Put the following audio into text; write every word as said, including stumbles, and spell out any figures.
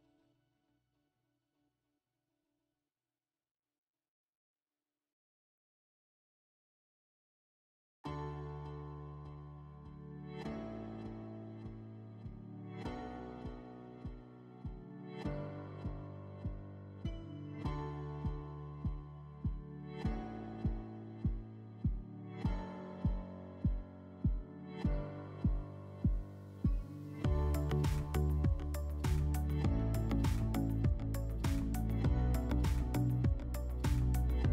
(no speech)